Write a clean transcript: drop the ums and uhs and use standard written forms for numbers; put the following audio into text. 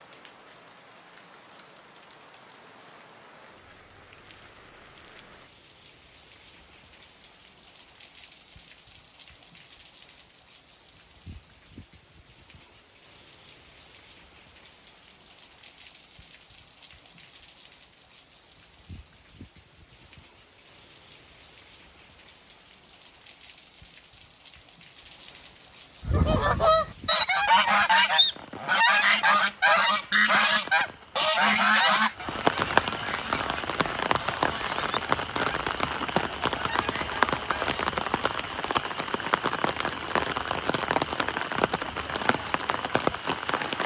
(no speech)